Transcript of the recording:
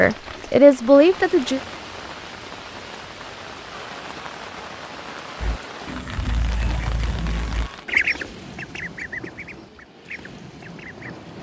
It is believed that the Jews